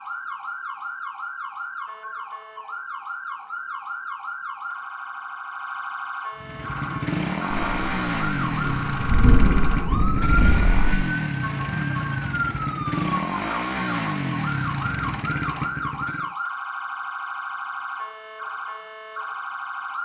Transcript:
(no speech)